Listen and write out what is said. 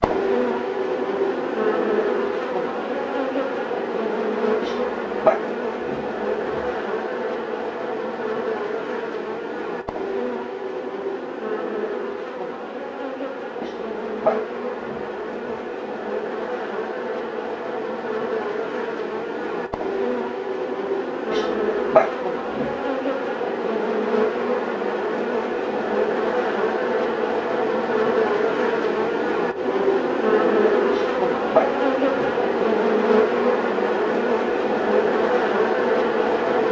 Bye.